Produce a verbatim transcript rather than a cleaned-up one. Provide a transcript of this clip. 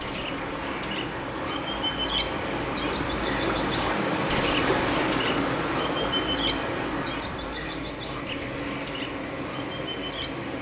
(no speech)